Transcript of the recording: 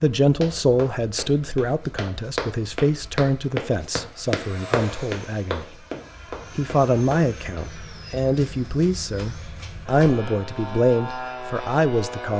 The gentle soul had stood throughout the contest with his face turned to the fence, suffering untold agony. He fought on my account, and if you please, sir, I'm the boy to be blamed, for I was the cause